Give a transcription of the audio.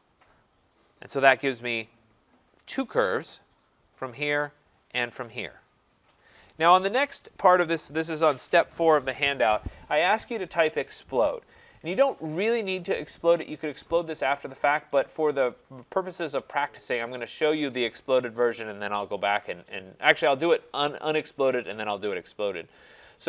And so that gives me two curves from here and from here. Now on the next part of this is on step 4 of the handout, I ask you to type explode. And you don't really need to explode it. You could explode this after the fact, but for the purposes of practicing, I'm going to show you the exploded version, and then I'll go back and actually I'll do it unexploded, and then I'll do it exploded.